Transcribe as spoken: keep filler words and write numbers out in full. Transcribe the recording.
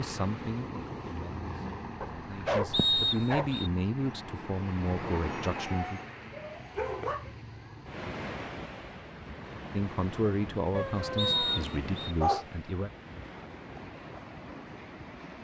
something or could be levels or could be nations that we may be enabled to form a more correct judgment regarding contrary to our customs is ridiculous and irrational.